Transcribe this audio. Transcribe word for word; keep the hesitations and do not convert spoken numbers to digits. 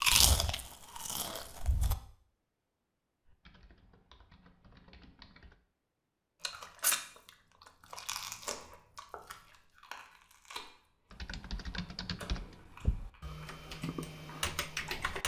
(no speech)